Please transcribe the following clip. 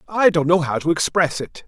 I don't know how to express it.